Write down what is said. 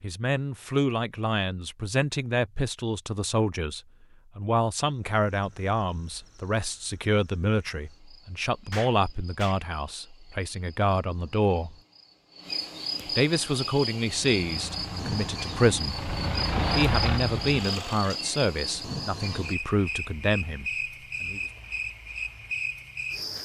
His men flew like lions, presenting their pistols to the soldiers, and while some carried out the arms, the rest secured the military and shut them all up in the guardhouse, placing a guard on the door. Davis was accordingly seized and committed to prison. He having never been in the pirates' service, nothing could be proved to condemn him.